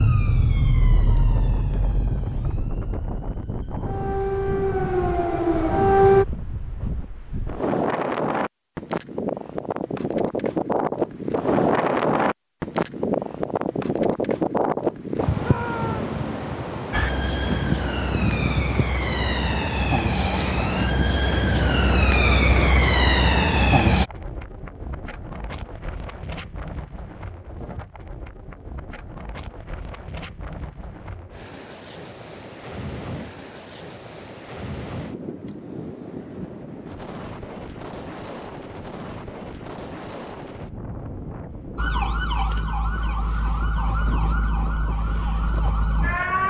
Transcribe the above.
(no speech)